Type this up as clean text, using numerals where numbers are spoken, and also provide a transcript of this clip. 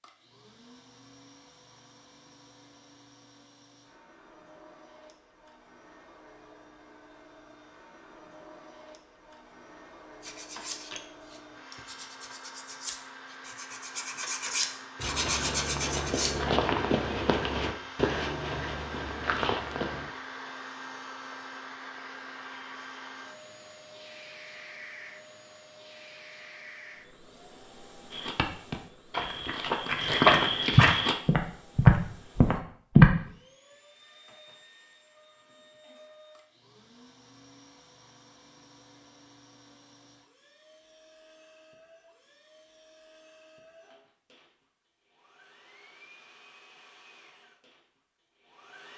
(no speech)